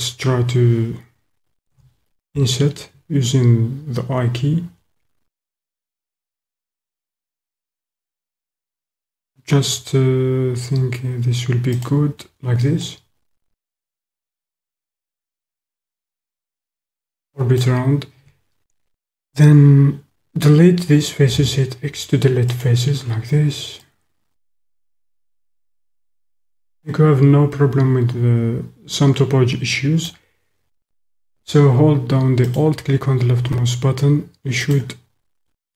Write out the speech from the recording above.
try to insert using the I key. Just think this will be good like this. Orbit around. Then delete these faces, hit X to delete faces like this. You have no problem with some topology issues. So hold down the Alt, click on the leftmost button. You should